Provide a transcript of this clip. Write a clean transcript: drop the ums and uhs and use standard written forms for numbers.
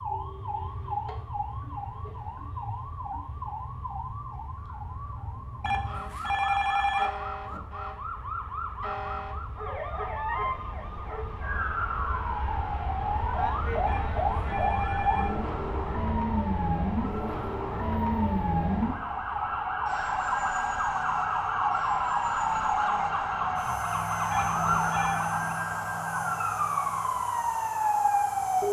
(no speech)